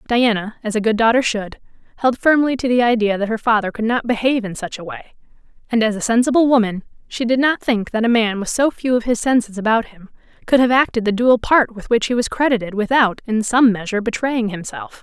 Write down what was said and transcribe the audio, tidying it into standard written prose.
Diana, as a good daughter should, held firmly to the idea that her father could not behave in such a way, and as a sensible woman, she did not think that a man with so few of his senses about him could have acted the dual part with which he was credited without, in some measure, betraying himself.